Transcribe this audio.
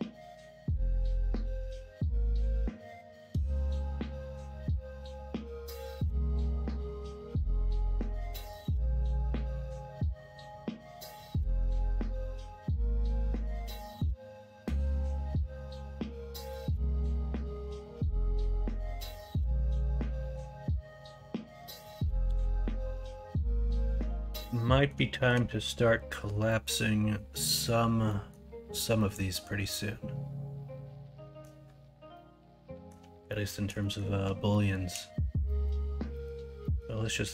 Might be time to start collapsing some of these pretty soon. At least in terms of bullions. So let's just